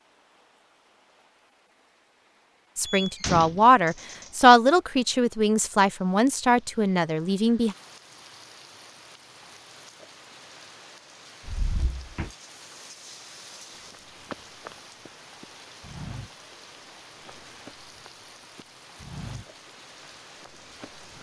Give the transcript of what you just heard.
Spring to draw water, saw a little creature with wings fly from one star to another, leaving behind